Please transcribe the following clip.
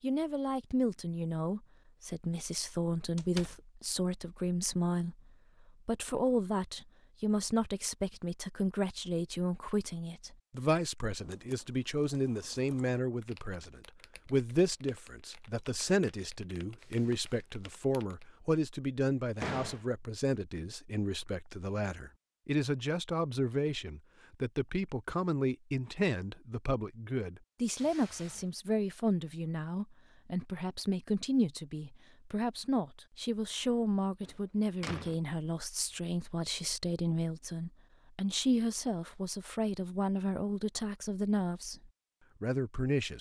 You never liked Milton, you know, said Mrs. Thornton with a sort of grim smile. But for all that, you must not expect me to congratulate you on quitting it. The vice president is to be chosen in the same manner with the president, with this difference, that the Senate is to do, in respect to the former, what is to be done by the House of Representatives in respect to the latter. It is a just observation that the people commonly intend the public good. These Lennoxes seems very fond of you now, and perhaps may continue to be, perhaps not. She was sure Margaret would never regain her lost strength while she stayed in Milton, and she herself was afraid of one of her old attacks of the nerves. Rather pernicious,